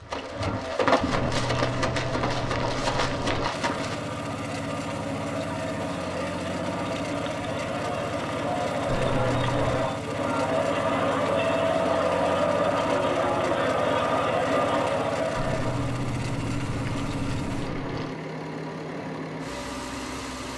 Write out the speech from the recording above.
(no speech)